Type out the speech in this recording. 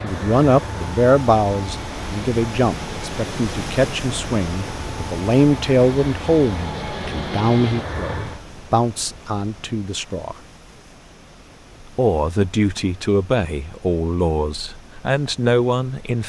He'd run up the bare boughs and give a jump, expecting to catch and swing, but the lame tail wouldn't hold him, and down he'd go, bounce onto the straw. Or the duty to obey all laws, and no one in